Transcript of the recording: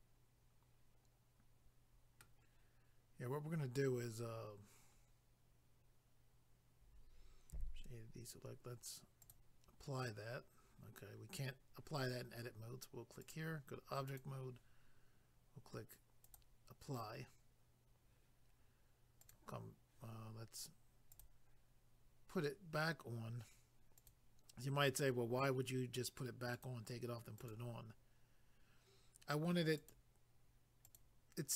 Yeah, what we're going to do is deselect. Let's apply that. Okay, we can't apply that in edit mode, so we'll click here, go to object mode, we'll click apply. Let's put it back on. You might say, well, why would you just put it back on, take it off, then put it on? I wanted it